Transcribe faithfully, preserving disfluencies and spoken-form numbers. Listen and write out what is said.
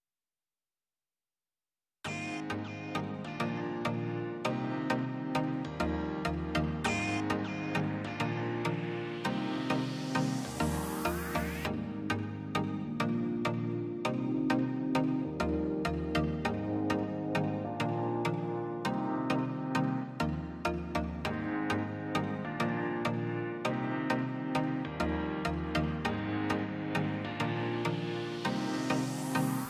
(no speech)